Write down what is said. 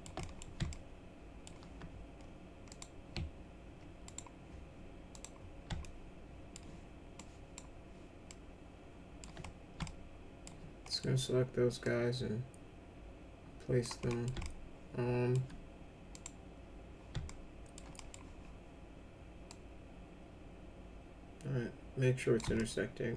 Just gonna select those guys and place them on. Alright, make sure it's intersecting.